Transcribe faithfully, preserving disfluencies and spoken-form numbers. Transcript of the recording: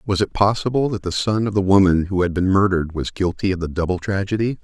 Was it possible that the son of the woman who had been murdered was guilty of the double tragedy?